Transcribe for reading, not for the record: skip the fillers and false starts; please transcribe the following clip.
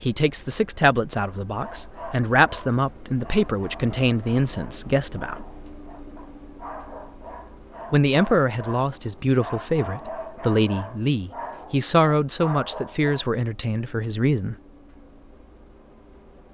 He takes the 6 tablets out of the box and wraps them up in the paper which contained the incense guessed about. When the emperor had lost his beautiful favorite, the lady Li, he sorrowed so much that fears were entertained for his reason.